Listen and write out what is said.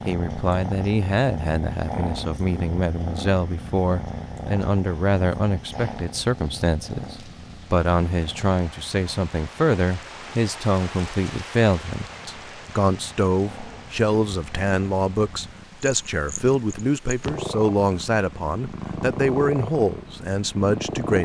He replied that he had had the happiness of meeting Mademoiselle before, and under rather unexpected circumstances. But on his trying to say something further, his tongue completely failed him. Gaunt stove, shelves of tan law books, desk chair filled with newspapers so long sat upon that they were in holes and smudged to gray